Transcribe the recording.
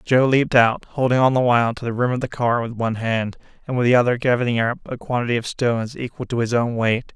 Joe leaped out, holding on the while to the rim of the car with one hand, and with the other gathering up a quantity of stones equal to his own weight.